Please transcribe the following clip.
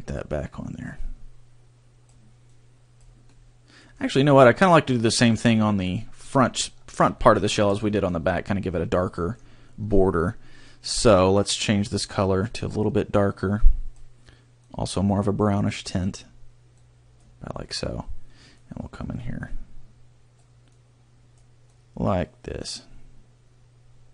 Put that back on there. Actually, you know what? I kind of like to do the same thing on the front part of the shell as we did on the back, kind of give it a darker border. So let's change this color to a little bit darker. Also more of a brownish tint, about like so. And we'll come in here like this.